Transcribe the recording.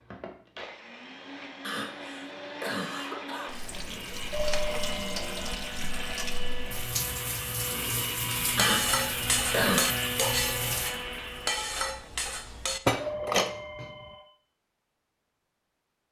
(no speech)